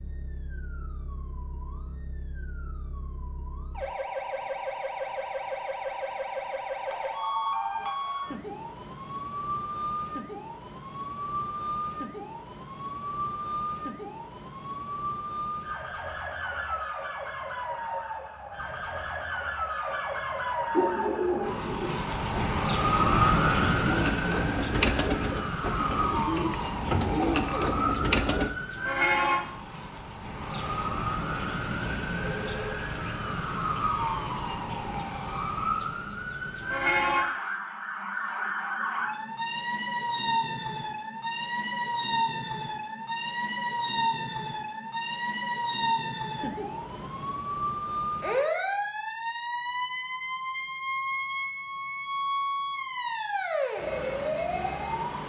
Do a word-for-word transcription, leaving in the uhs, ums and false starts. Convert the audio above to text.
(no speech)